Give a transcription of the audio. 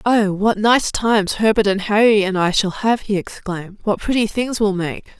"Oh, what nice times Herbert and Harry and I shall have," he exclaimed. "What pretty things we'll make!"